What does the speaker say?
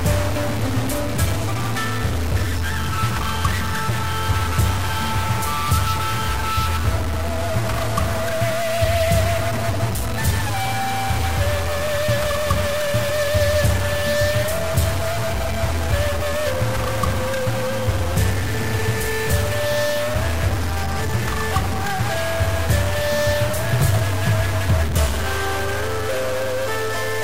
(no speech)